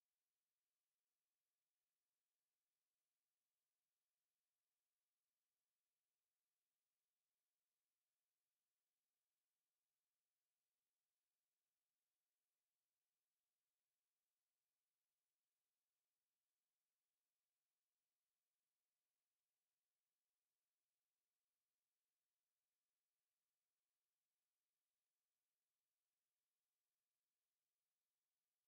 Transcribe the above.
(no speech)